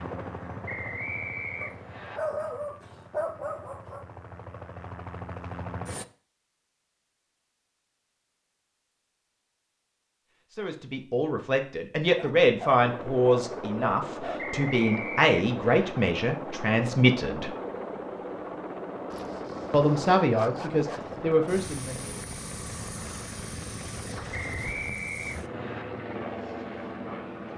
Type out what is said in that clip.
So as to be all reflected, and yet the red find pause enough to be in a great measure transmitted. Call them Saviots because they were first invented.